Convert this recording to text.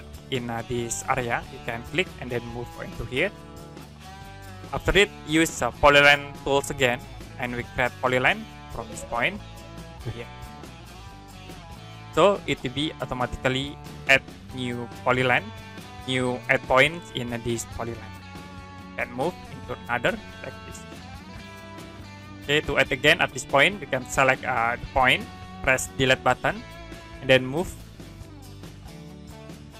in this area. You can click and then move into here. After it, use polyline tools again, and we create polyline from this point to here. So it will be automatically add new polyline, new add points in this polyline. Can move into another like this. Okay, to add again at this point, you can select the point, press delete button, and then move